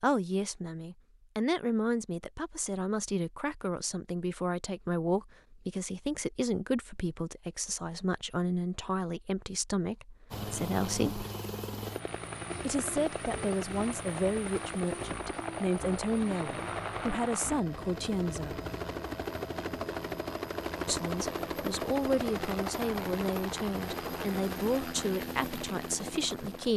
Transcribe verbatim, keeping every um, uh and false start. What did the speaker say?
Oh, yes, Mummy. And that reminds me that Papa said I must eat a cracker or something before I take my walk, because he thinks it isn't good for people to exercise much on an entirely empty stomach, said Elsie. It is said that there was once a very rich merchant named Antonello, who had a son called Cienzo. Cienzo was already upon the table when they returned, and they brought to it appetites sufficiently keen